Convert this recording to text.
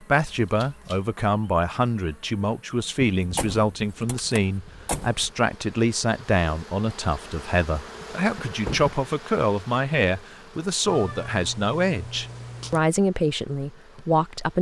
Bathsheba, overcome by 100 tumultuous feelings resulting from the scene, abstractedly sat down on a tuft of heather. "How could you chop off a curl of my hair with a sword that has no edge?" Rising impatiently, walked up and